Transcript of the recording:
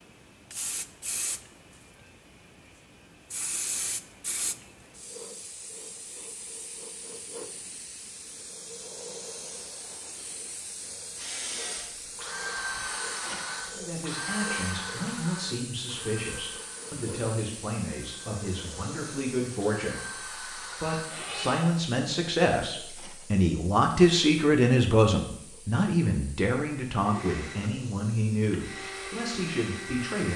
That his actions might not seem suspicious to tell his playmates of his wonderfully good fortune. But silence meant success, and he locked his secret in his bosom, not even daring to talk with anyone he knew, lest he should betray